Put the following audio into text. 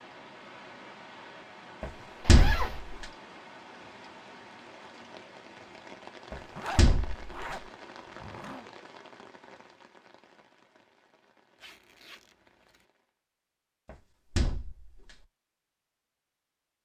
(no speech)